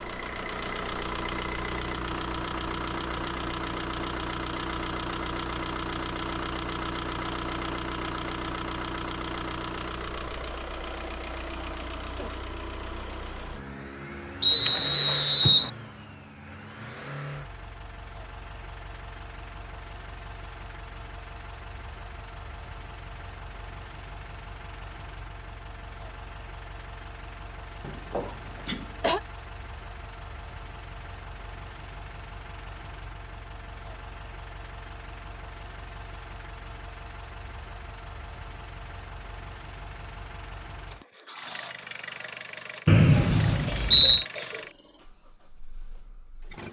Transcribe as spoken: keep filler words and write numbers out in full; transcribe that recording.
(no speech)